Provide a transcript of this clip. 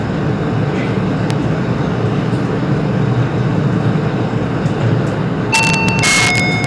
(no speech)